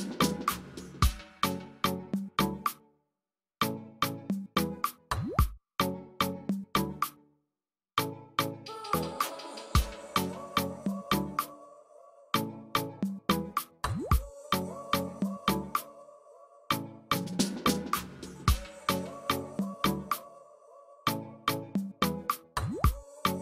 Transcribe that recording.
(no speech)